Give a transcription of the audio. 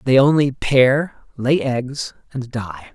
They only pair, lay eggs, and die.